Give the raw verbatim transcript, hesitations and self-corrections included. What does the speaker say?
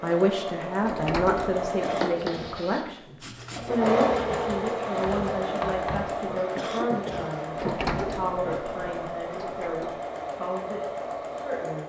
I wish to have them, not for the sake of making a collection, but in order to see which are the ones I should like best to go to Carneside in. Taller, pine-headed, careless, tall of bit, certainly.